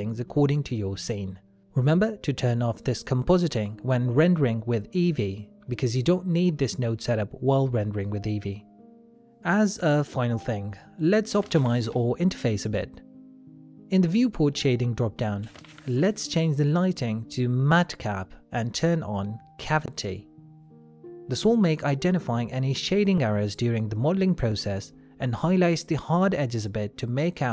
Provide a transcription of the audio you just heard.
according to your scene. Remember to turn off this compositing when rendering with Eevee, because you don't need this node setup while rendering with Eevee. As a final thing, let's optimize our interface a bit. In the viewport shading dropdown, let's change the lighting to matte cap and turn on cavity. This will make identifying any shading errors during the modeling process and highlights the hard edges a bit to make out